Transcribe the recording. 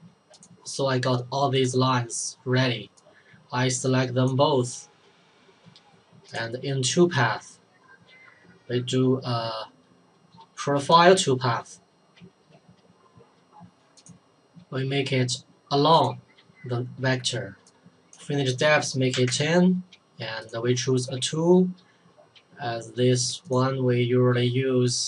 So I got all these lines ready. I select them both, and in toolpath we do a profile toolpath. We make it along the vector. Finish depth, make it 10, and we choose a tool. As this one we usually use